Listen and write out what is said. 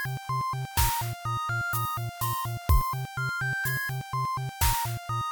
(no speech)